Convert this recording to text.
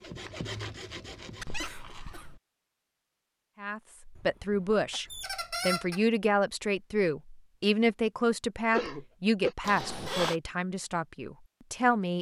Paths, but through bush. Then for you to gallop straight through. Even if they close to path, you get past before they time to stop you. Tell me,